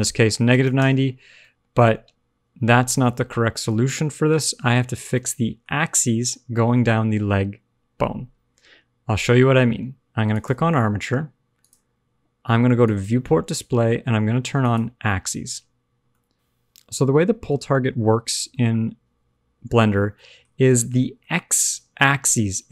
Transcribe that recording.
this case -90, but that's not the correct solution for this. I have to fix the axes going down the leg bone. I'll show you what I mean. I'm going to click on armature. I'm going to go to viewport display and I'm going to turn on axes. So the way the pull target works in Blender is the X axis